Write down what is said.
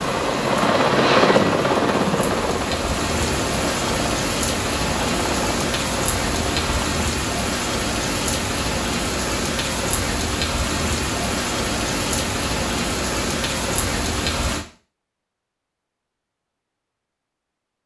(no speech)